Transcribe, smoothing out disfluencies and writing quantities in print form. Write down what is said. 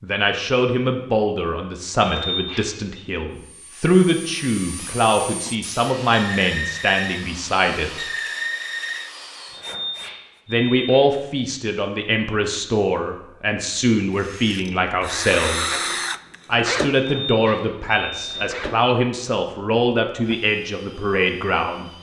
Then I showed him a boulder on the summit of a distant hill. Through the tube, Clow could see some of my men standing beside it. Then we all feasted on the Emperor's store, and soon were feeling like ourselves. I stood at the door of the palace as Clow himself rolled up to the edge of the parade ground.